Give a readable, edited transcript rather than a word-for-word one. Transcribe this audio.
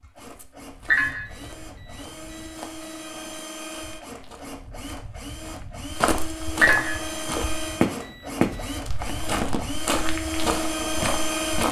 (no speech)